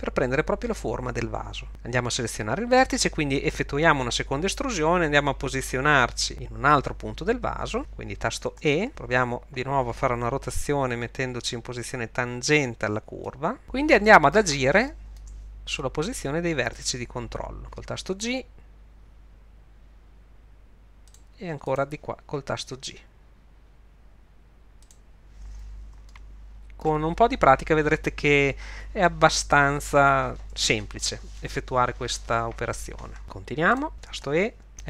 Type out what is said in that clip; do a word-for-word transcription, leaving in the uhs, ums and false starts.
per prendere proprio la forma del vaso. Andiamo a selezionare il vertice, quindi effettuiamo una seconda estrusione, andiamo a posizionarci in un altro punto del vaso, quindi tasto E, proviamo di nuovo a fare una rotazione mettendoci in posizione tangente alla curva, quindi andiamo ad agire sulla posizione dei vertici di controllo, col tasto G e ancora di qua col tasto G. Con un po' di pratica vedrete che è abbastanza semplice effettuare questa operazione. Continuiamo, tasto E.